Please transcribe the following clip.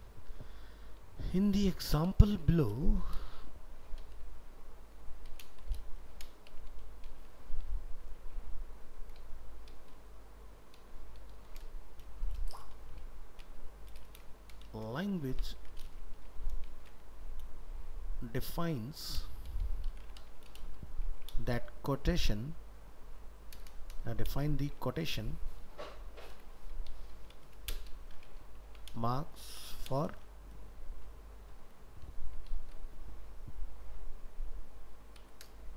In the example below, language defines that quotation, define the quotation marks for